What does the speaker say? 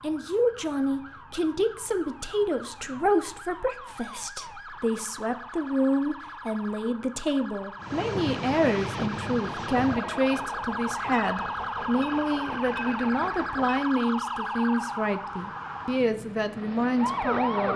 And you, Johnny, can dig some potatoes to roast for breakfast. They swept the room and laid the table. Many errors, in truth, can be traced to this head, namely that we do not apply names to things rightly. Fears that the mind's power